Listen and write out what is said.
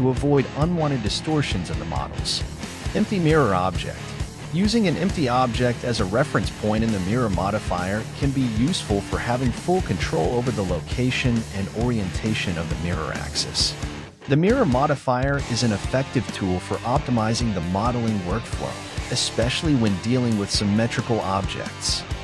to avoid unwanted distortions of the models. Empty mirror object. Using an empty object as a reference point in the mirror modifier can be useful for having full control over the location and orientation of the mirror axis. The mirror modifier is an effective tool for optimizing the modeling workflow, especially when dealing with symmetrical objects.